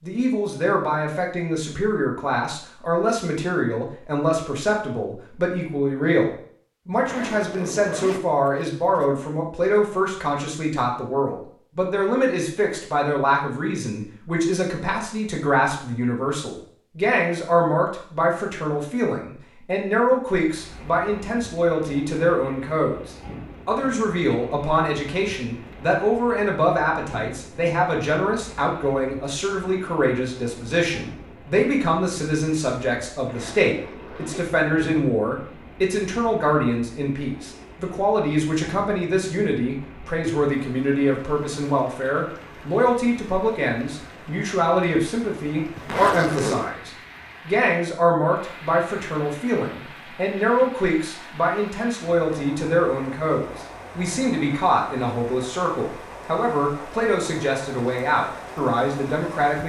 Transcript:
The evils thereby affecting the superior class are less material and less perceptible, but equally real. Much which has been said so far is borrowed from what Plato first consciously taught the world, but their limit is fixed by their lack of reason, which is a capacity to grasp the universal. Gangs are marked by fraternal feeling, and narrow cliques by intense loyalty to their own codes. Others reveal, upon education, that over and above appetites, they have a generous, outgoing, assertively courageous disposition. They become the citizen subjects of the state, its defenders in war, its internal guardians in peace. The qualities which accompany this unity, praiseworthy community of purpose and welfare, loyalty to public ends, mutuality of sympathy, are emphasized. Gangs are marked by fraternal feeling, and narrow cliques by intense loyalty to their own codes. We seem to be caught in a hopeless circle. However, Plato suggested a way out, arise the democratically